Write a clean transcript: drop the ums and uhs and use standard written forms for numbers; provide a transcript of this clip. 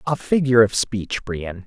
A figure of speech, Brian.